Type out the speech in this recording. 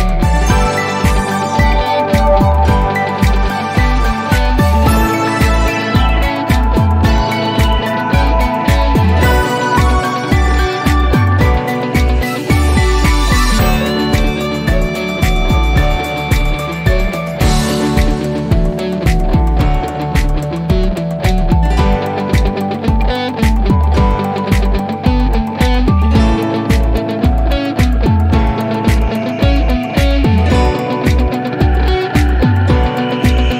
(no speech)